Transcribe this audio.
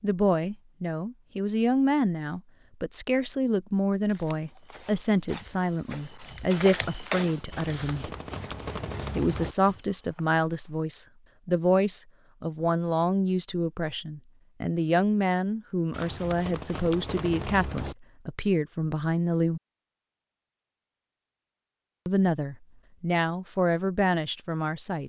The boy, no, he was a young man now, but scarcely looked more than a boy, assented silently, as if afraid to utter them. It was the softest of mildest voice, the voice of one long used to oppression, and the young man whom Ursula had supposed to be a Catholic appeared from behind the loom of another, now forever banished from our sight,